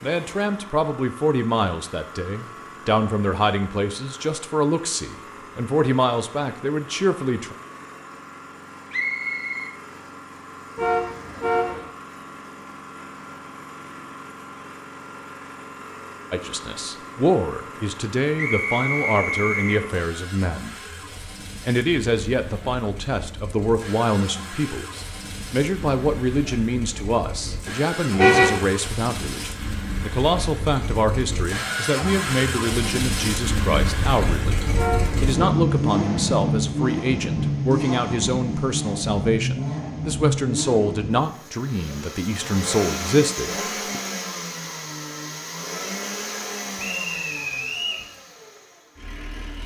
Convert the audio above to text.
They had tramped probably 40 miles that day, down from their hiding places just for a look-see, and 40 miles back they would cheerfully righteousness. War is today the final arbiter in the affairs of men, and it is as yet the final test of the worthwhileness of peoples. Measured by what religion means to us, the Japanese is a race without religion. The colossal fact of our history is that we have made the religion of Jesus Christ our religion. He does not look upon himself as a free agent, working out his own personal salvation. This Western soul did not dream that the Eastern soul existed.